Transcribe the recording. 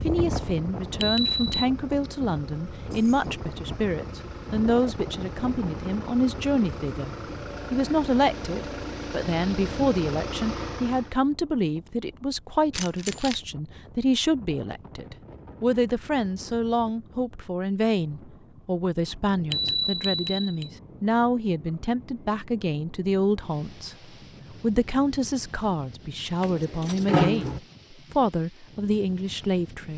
Phineas Finn returned from Tankerville to London in much better spirits than those which had accompanied him on his journey thither. He was not elected, but then before the election he had come to believe that it was quite out of the question that he should be elected. Were they the friends so long hoped for in vain, or were they Spaniards, their dreaded enemies? Now he had been tempted back again to the old haunts. Would the Countess's cards be showered upon him again? Father of the English slave trade.